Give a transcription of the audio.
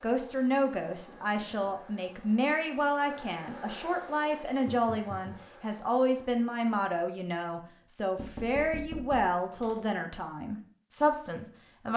Ghost or no ghost, I shall make merry while I can. A short life and a jolly one has always been my motto, you know. So fare you well till dinner time. Substance. Am I